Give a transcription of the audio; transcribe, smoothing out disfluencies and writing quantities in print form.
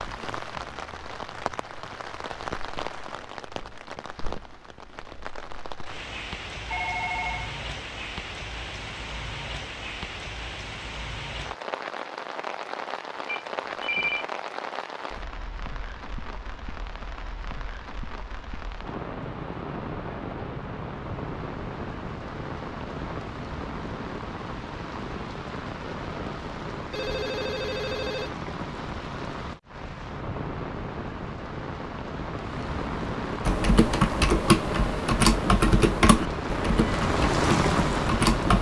(no speech)